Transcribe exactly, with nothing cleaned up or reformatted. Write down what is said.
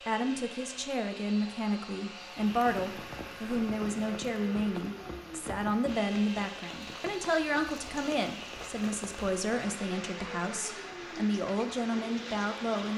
Adam took his chair again mechanically, and Bartle, for whom there was no chair remaining, sat on the bed in the background. "I'm going to tell your uncle to come in," said Missus Poyser as they entered the house, and the old gentleman bowed low and